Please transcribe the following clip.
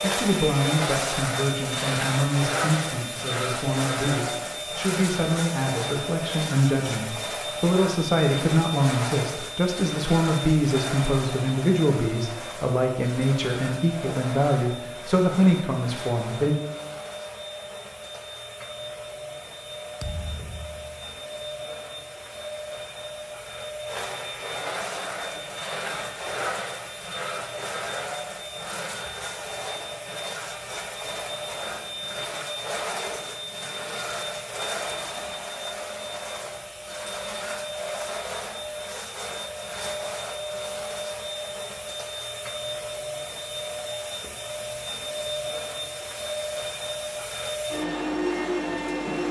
Actually blind that convergence on harmonious instincts of the former beliefs should be suddenly added reflection and judgment. The little society could not long exist, just as the swarm of bees is composed of individual bees, alike in nature and equal in value, so the honeycomb is formed.